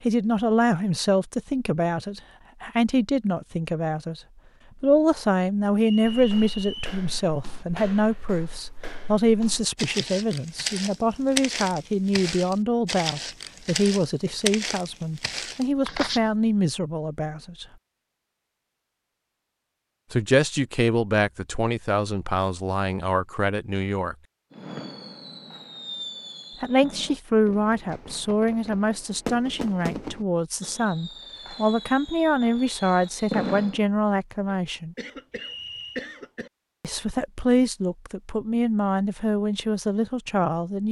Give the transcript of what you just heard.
He did not allow himself to think about it, and he did not think about it. But all the same, though he never admitted it to himself and had no proofs, not even suspicious evidence, in the bottom of his heart he knew beyond all doubt that he was a deceived husband, and he was profoundly miserable about it. Suggest you cable back the £20,000 lying our credit New York. At length she flew right up, soaring at a most astonishing rate towards the sun, while the company on every side set up one general acclamation. This with that pleased look that put me in mind of her when she was a little child and